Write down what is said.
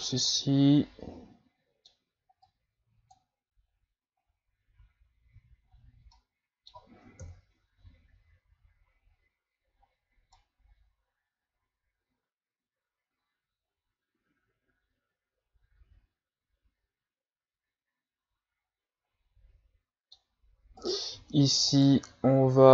ceci. Ici, on va